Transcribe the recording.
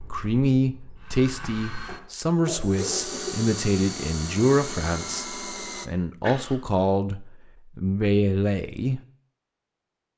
creamy, tasty summer Swiss imitated in Jura, France, and also called Bellelay.